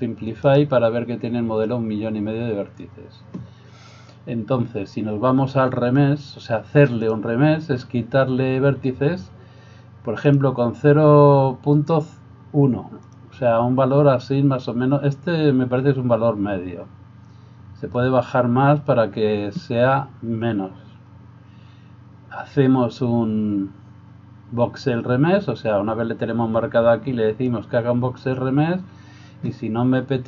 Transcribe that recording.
Simplify para ver que tiene el modelo 1,5 millones de vértices. Entonces, si nos vamos al remes, o sea, hacerle un remes es quitarle vértices, por ejemplo, con 0.1, o sea, un valor así más o menos. Este me parece que es un valor medio. Se puede bajar más para que sea menos. Hacemos un voxel remes, o sea, una vez le tenemos marcado aquí, le decimos que haga un voxel remes, y si no me